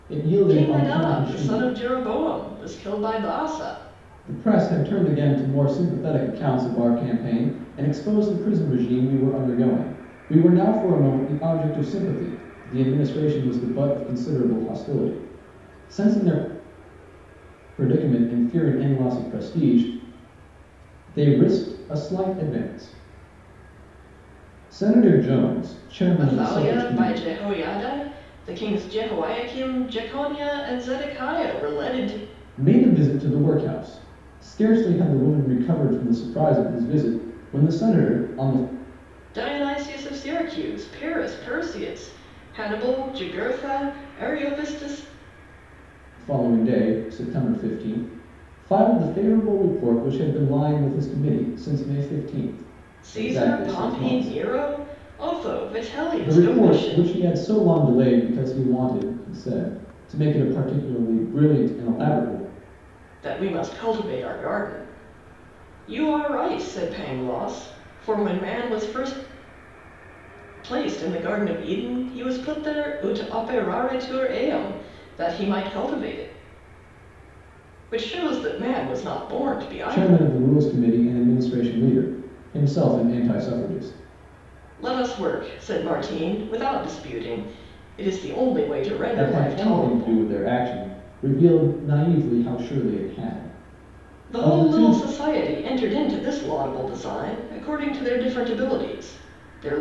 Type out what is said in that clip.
King Adad, the son of Jeroboam, was killed by Baasa. The press have turned again to more sympathetic accounts of our campaign and exposed the prison regime we were undergoing. We were now for a moment the object of sympathy. The administration was the butt of considerable hostility. Sensing their predicament and fearing any loss of prestige, they risked a slight advance. Senator Jones, chairman of the Athaliah by Jehoiada, the kings Jehoiakim, Jeconiah, and Zedekiah were led into... made a visit to the workhouse. Scarcely had the woman recovered from the surprise of his visit when the senator, on the... Dionysius of Syracuse, Pyrrhus, Perseus, Hannibal, Jugurtha, Ariovistus... The following day, September 15th, filed the favorable report which had been lying with his committee since May 15th. Caesar, Pompey, Nero, Otho, Vitellius, the report, which he had so long delayed because he wanted, he said, to make it a particularly brilliant and elaborate one. That we must cultivate our garden. You are right, said Pangloss, for when man was first placed in the Garden of Eden, he was put there ut operaretur eum, that he might cultivate it. Which shows that man was not born to be idle. Chairman of the Rules Committee and administration leader, himself an anti-suffragist. Let us work, said Martine, without disputing. It is the only way to render life tolerable. To do with their action, revealed naively how surely it had. The whole little society entered into this laudable design according to their different abilities.